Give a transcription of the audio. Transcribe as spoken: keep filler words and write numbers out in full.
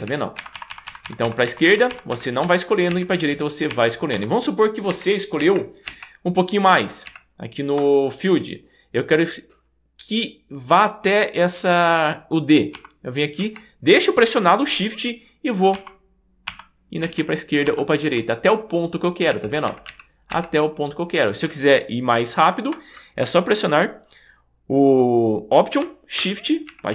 Tá vendo, ó? Então, para a esquerda, você não vai escolhendo e para a direita você vai escolhendo. E vamos supor que você escolheu um pouquinho mais aqui no Field. Eu quero que vá até essa, o D. Eu venho aqui, deixo pressionado o Shift e vou indo aqui para a esquerda ou para a direita, até o ponto que eu quero, tá vendo? Ó? Até o ponto que eu quero. Se eu quiser ir mais rápido, é só pressionar o Option, Shift, vai